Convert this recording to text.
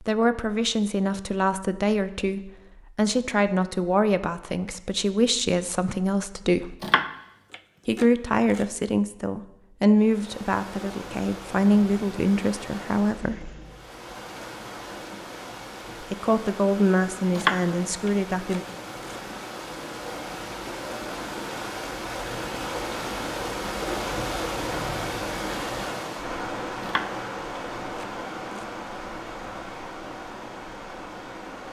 There were provisions enough to last a day or two, and she tried not to worry about things, but she wished she had something else to do. He grew tired of sitting still, and moved about the little cave, finding little to interest her, however. He caught the golden mass in his hand and screwed it up in.